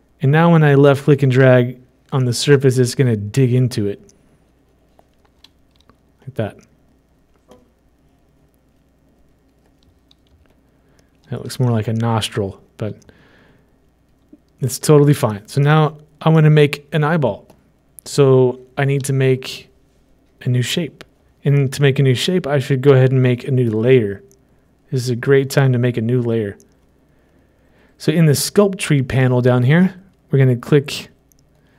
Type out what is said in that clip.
And now when I left click and drag on the surface, it's going to dig into it. Like that. That looks more like a nostril, but it's totally fine. So now I want to make an eyeball. So I need to make a new shape. And to make a new shape, I should go ahead and make a new layer. This is a great time to make a new layer. So in the sculpt tree panel down here, we're going to click